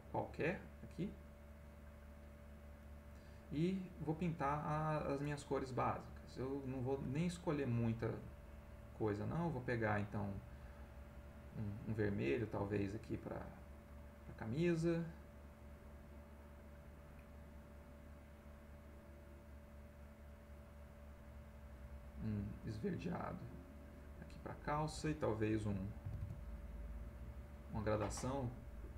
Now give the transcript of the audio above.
qualquer aqui e vou pintar as minhas cores básicas. Eu não vou nem escolher muita coisa não, vou pegar então um vermelho talvez aqui para a camisa. Um esverdeado aqui para a calça e talvez uma gradação